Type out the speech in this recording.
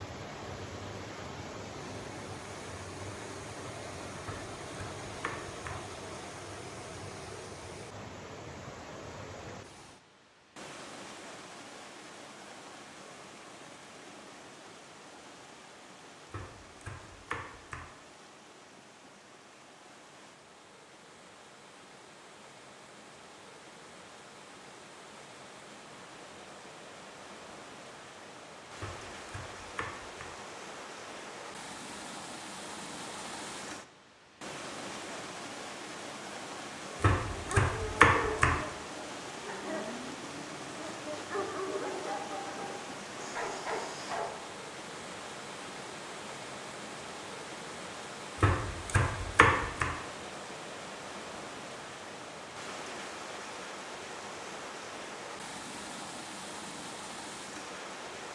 (no speech)